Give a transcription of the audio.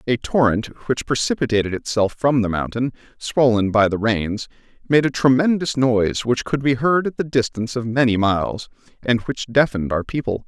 A torrent, which precipitated itself from the mountain, swollen by the rains, made a tremendous noise which could be heard at the distance of many miles, and which deafened our people.